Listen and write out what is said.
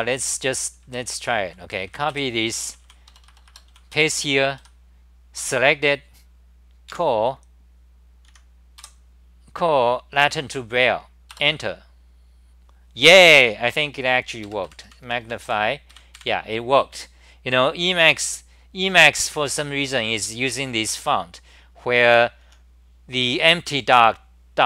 let's try it. Okay, copy this, paste here, select it, call Latin to Braille, enter. Yay! I think it actually worked. Magnify. Yeah, it worked. You know, Emacs for some reason is using this font where the empty dot